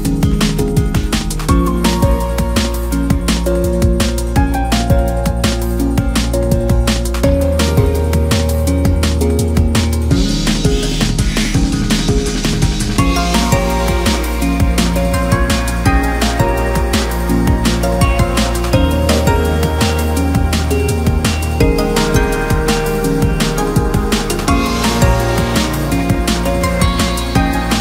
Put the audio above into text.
(no speech)